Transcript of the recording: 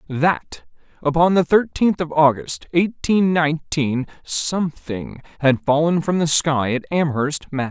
that, upon the 13th of August, 1819, something had fallen from the sky at Amherst, Massachusetts.